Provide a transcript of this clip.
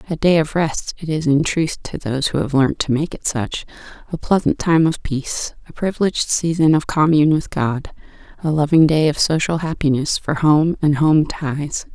A day of rest it is in truth to those who have learnt to make it such, a pleasant time of peace, a privileged season of commune with God, a loving day of social happiness for home and home ties.